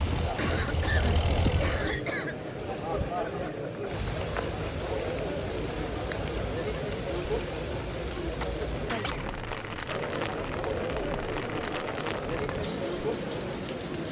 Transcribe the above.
(no speech)